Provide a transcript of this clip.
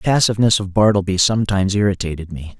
Passiveness of Bartleby sometimes irritated me.